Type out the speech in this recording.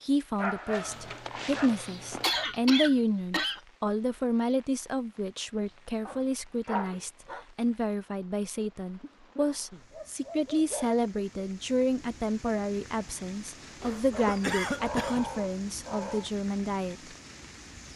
He found a priest, witnesses, and the union, all the formalities of which were carefully scrutinized and verified by Satan, was secretly celebrated during a temporary absence of the Grand Duke at a conference of the German Diet.